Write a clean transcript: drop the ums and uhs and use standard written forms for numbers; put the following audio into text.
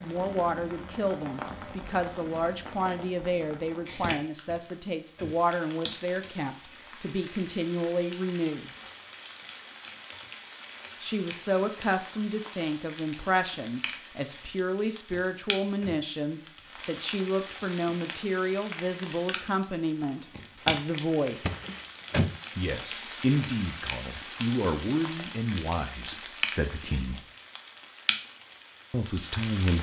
More water would kill them because the large quantity of air they require necessitates the water in which they are kept to be continually renewed. She was so accustomed to think of impressions as purely spiritual monitions that she looked for no material, visible accompaniment of the voice. Yes, indeed, Connell, you are worthy and wise, said the king. It was time